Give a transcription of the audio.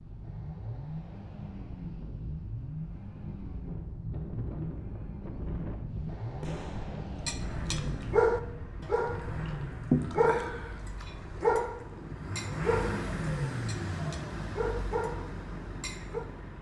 (no speech)